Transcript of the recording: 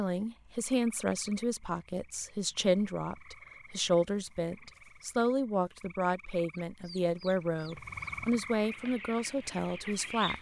his hands thrust into his pockets, his chin dropped, his shoulders bent, slowly walked the broad pavement of the Edgware Road on his way from the girls' hotel to his flat.